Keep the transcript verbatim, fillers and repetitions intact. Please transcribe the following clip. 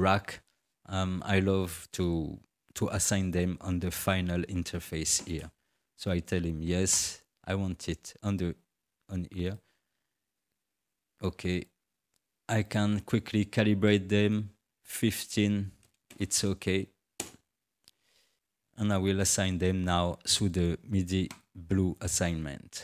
rack, um, I love to to assign them on the final interface here. So I tell him, yes, I want it on the on here. Okay, I can quickly calibrate them. fifteen, it's okay. And I will assign them now through the MIDI blue assignment.